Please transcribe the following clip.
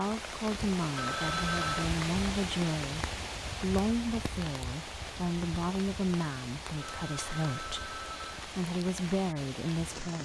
called to mind that he had been one of a jury long before found the body of a man who had cut his throat, and that he was buried in this place.